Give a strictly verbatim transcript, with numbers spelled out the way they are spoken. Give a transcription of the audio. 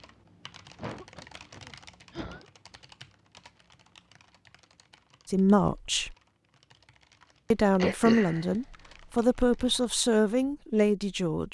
In March, down from London for the purpose of serving Lady George.